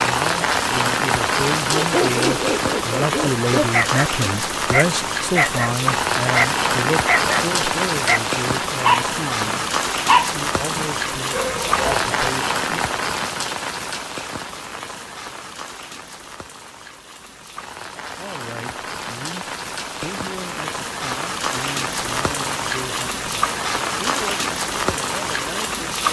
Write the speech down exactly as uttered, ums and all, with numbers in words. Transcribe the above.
Lovely lady necking, dressed so fine and she looked so very good and clean. She always Alright, we came here at the car and now we have to